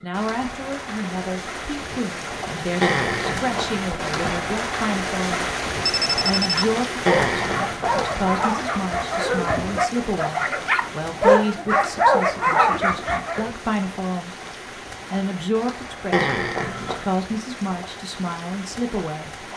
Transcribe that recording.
An hour afterward, another peep-poop, and there she was, scratching over with her black blindfold, and your which caused Mrs. March to smile and slip away, well pleased with the success of her suggestion. Black blindfold, and an absorbed expression which caused Mrs. March to smile and slip away,